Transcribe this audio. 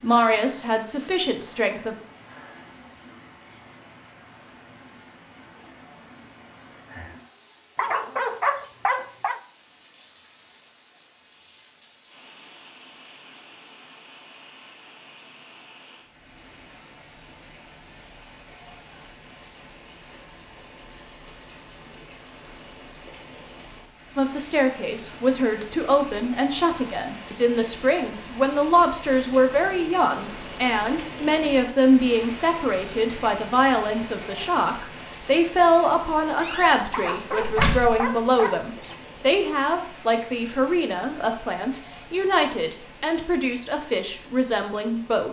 Marius had sufficient strength of the staircase was heard to open and shut again. In the spring, when the lobsters were very young, and, many of them being separated by the violence of the shock, they fell upon a crab tree which was growing below them. They have, like the farina of plants, united and produced a fish resembling both.